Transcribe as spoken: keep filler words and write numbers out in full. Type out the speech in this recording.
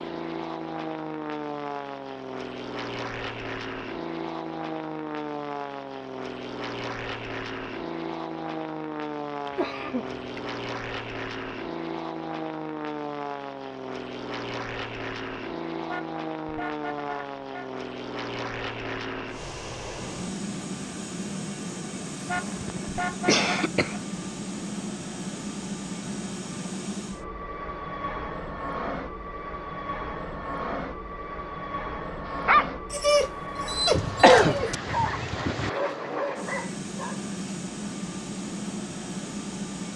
(no speech)